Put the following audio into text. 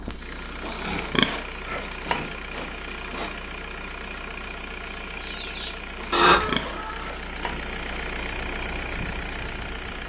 (no speech)